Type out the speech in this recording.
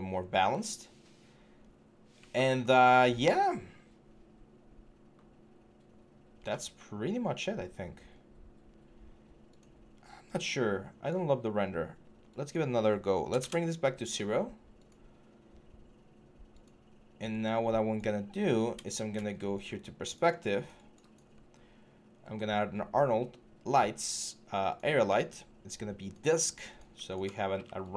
more balanced. And yeah, that's pretty much it, I think. I'm not sure. I don't love the render. Let's give it another go. Let's bring this back to 0. And now what I'm gonna do is I'm gonna go here to perspective. I'm gonna add an Arnold lights area light. It's gonna be disk, so we have a